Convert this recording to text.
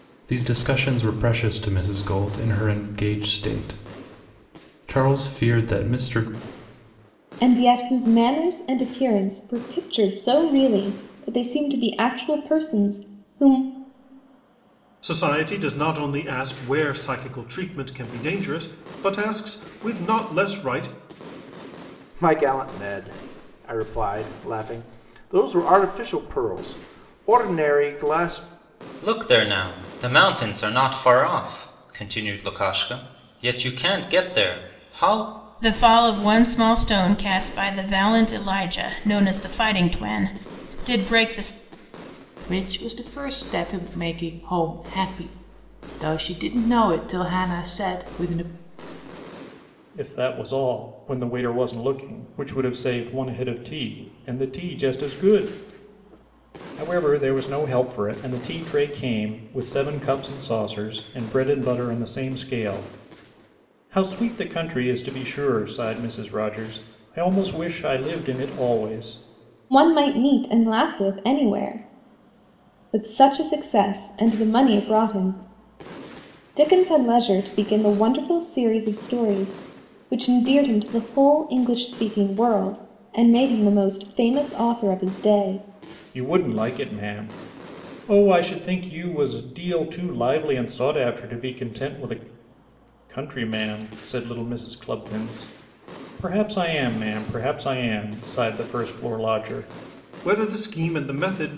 These discussions were precious to Mrs. Gould in her engaged state. Charles feared that and yet whose manners and appearance were pictured so really that they seemed to be actual persons whom society does not only ask where psychical treatment can be dangerous, but asks, with not less right, "My gallant Ned," I replied, laughing, "those were artificial pearls, ordinary glass." "Look there now, the mountains are not far off," continued Lukashka, "yet you can't get there. How?" The fall of one small stone cast by the valiant Elijah, known as the Fighting Twin, did break the which was the first step in making home happy, though she didn't know it till Hannah said with an "If that was all, when the waiter wasn't looking, which would have saved one head of tea, and the tea just as good." However, there was no help for it, and the tea tray came, with 7 cups and saucers, and bread and butter on the same scale. "How sweet the country is, to be sure," sighed Mrs. Rogers. "I almost wish I lived in it always." One might meet and laugh with anywhere. With such a success, and the money it brought him, Dickens had leisure to begin the wonderful series of stories which endeared him to the whole English-speaking world, and made him the most famous author of his day. "You wouldn't like it, ma'am. Oh, I should think you was a deal too lively and sought after to be content with a countryman," said little Mrs. Clubkins. "Perhaps I am, ma'am, perhaps I am," sighed the first-floor lodger. Whether the scheme and the method